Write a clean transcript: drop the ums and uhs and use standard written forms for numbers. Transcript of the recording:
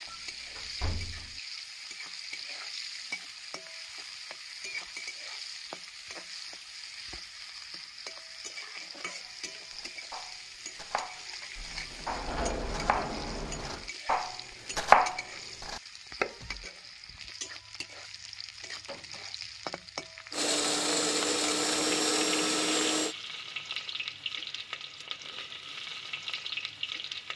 (no speech)